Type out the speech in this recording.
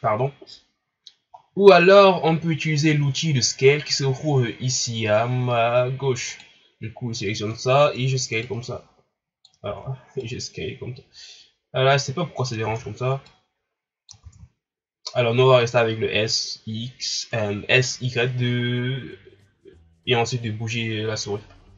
Pardon. Ou alors, on peut utiliser l'outil de scale qui se trouve ici à ma gauche. Du coup, je sélectionne ça et je scale comme ça. Alors, je scale comme ça. Alors, je sais pas pourquoi ça dérange comme ça. Alors, on va rester avec le S, X, S, Y et ensuite de bouger la souris.